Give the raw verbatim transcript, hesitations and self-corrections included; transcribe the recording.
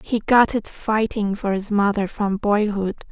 He got it fighting for his mother from boyhood.